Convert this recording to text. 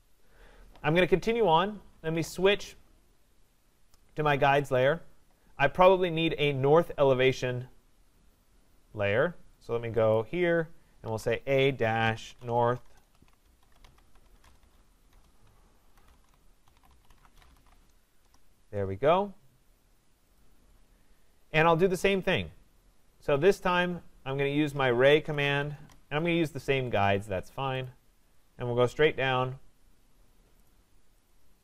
I'm going to continue on. Let me switch to my guides layer. I probably need a north elevation layer. So let me go here, and we'll say A-north. There we go. And I'll do the same thing. So this time, I'm going to use my ray command. And I'm going to use the same guides. That's fine. And we'll go straight down.